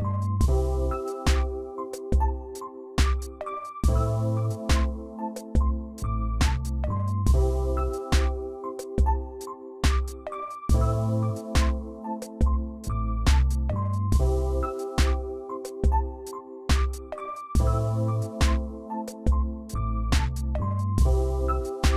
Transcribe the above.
(no speech)